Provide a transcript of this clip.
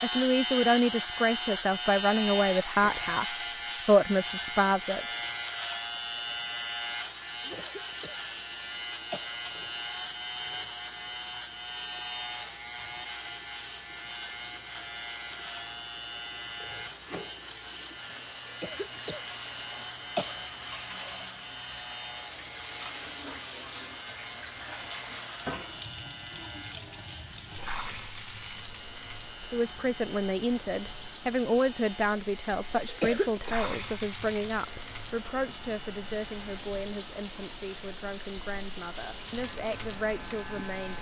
If Louisa would only disgrace herself by running away with Harthouse, thought Mrs. Sparsit. He was present when they entered, having always heard Bounderby tell such dreadful tales of his bringing up, reproached her for deserting her boy in his infancy to a drunken grandmother. This act of Rachel's remained